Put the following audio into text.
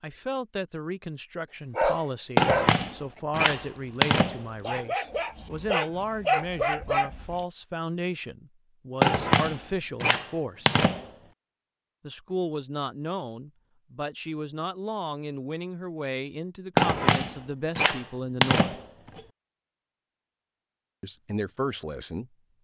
I felt that the Reconstruction policy, so far as it related to my race, was in a large measure on a false foundation, was artificial in force. The school was not known, but she was not long in winning her way into the confidence of the best people in the North. In their first lesson,